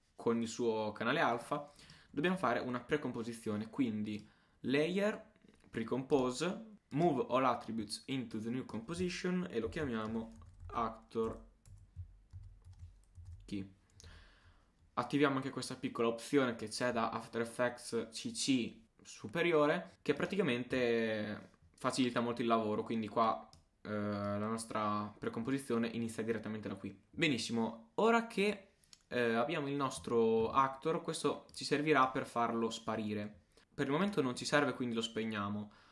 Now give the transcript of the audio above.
con il suo canale alfa, dobbiamo fare una precomposizione, quindi layer, precompose, move all attributes into the new composition e lo chiamiamo actor key. Attiviamo anche questa piccola opzione che c'è da After Effects CC superiore, che praticamente facilita molto il lavoro, quindi qua la nostra precomposizione inizia direttamente da qui. Benissimo, ora che abbiamo il nostro actor, questo ci servirà per farlo sparire. Per il momento non ci serve, quindi lo spegniamo.